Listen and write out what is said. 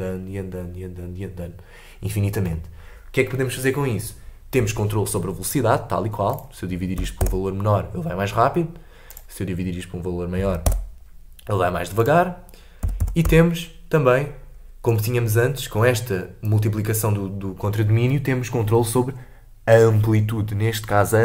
andando infinitamente. O que é que podemos fazer com isso? Temos controle sobre a velocidade, tal e qual. Se eu dividir isto por um valor menor, ele vai mais rápido. Se eu dividir isto por um valor maior, ele vai mais devagar. E temos também, como tínhamos antes, com esta multiplicação do contradomínio, temos controle sobre a amplitude. Neste caso, a